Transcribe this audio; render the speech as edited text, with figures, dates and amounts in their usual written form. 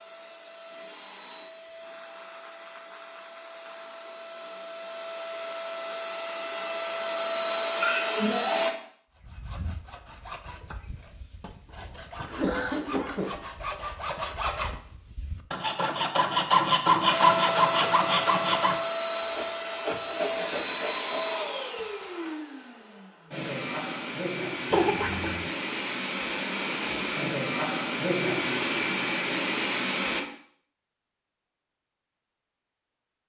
(no speech)